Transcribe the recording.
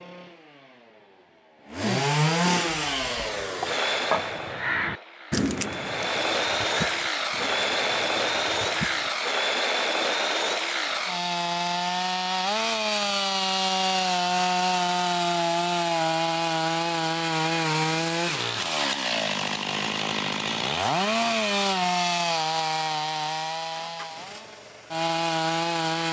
(no speech)